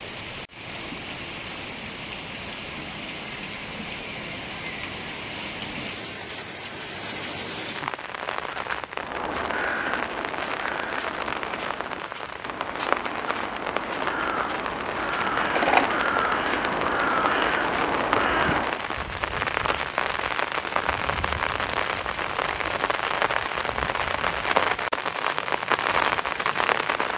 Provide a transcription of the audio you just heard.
(no speech)